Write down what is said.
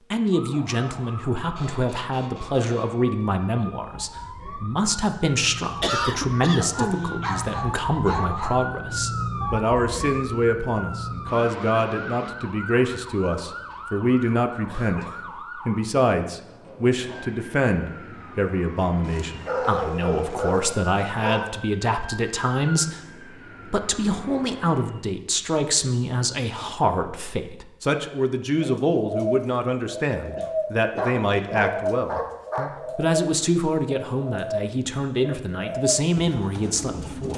Any of you gentlemen who happen to have had the pleasure of reading my memoirs must have been struck with the tremendous difficulties that encumbered my progress. But our sins weigh upon us, and cause God not to be gracious to us, for we do not repent, and besides, wish to defend every abomination. I know, of course, that I have to be adapted at times, but to be wholly out of date strikes me as a hard fate. Such were the Jews of old who would not understand, that they might act well. But as it was too far to get home that day, he turned in for the night to the same inn where he had slept before.